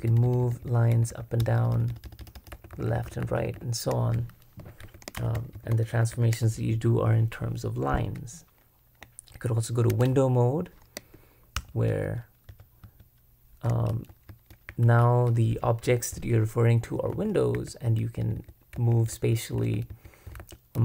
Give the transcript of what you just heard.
You can move lines up and down, left and right, and so on. And the transformations that you do are in terms of lines. You could also go to window mode, where now the objects that you're referring to are windows, and you can move spatially